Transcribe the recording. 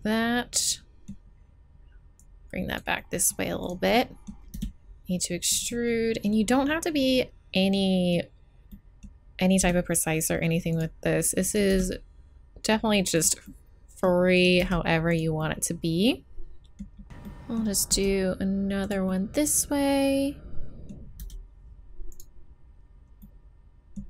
that. Bring that back this way a little bit. Need to extrude, and you don't have to be any type of precise or anything with this. This is definitely just free however you want it to be. I'll just do another one this way.